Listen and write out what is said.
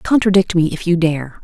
Contradict me if you dare.